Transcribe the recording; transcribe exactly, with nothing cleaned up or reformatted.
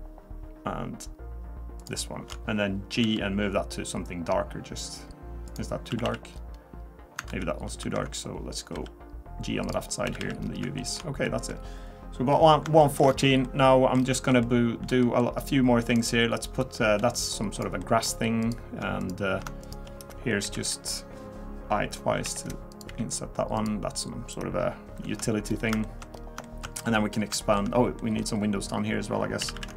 and this one, and then G and move that to something darker. Just, is that too dark? Maybe that one's too dark, so let's go G on the left side here in the U Vs. Okay, that's it. So we've got one fourteen. Now I'm just going to do a, a few more things here. Let's put, uh, that's some sort of a grass thing, and uh, here's just I twice to insert that one. That's some sort of a utility thing. And then we can expand. Oh, we need some windows down here as well, I guess.